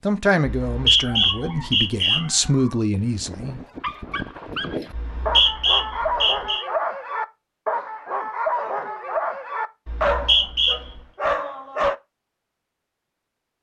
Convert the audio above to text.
Some time ago, Mr. Underwood, he began, smoothly and easily.